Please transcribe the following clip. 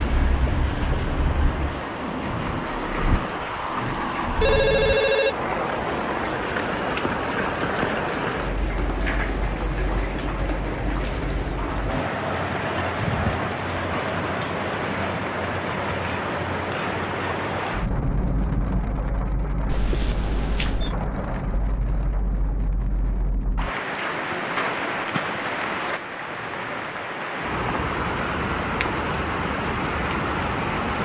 (no speech)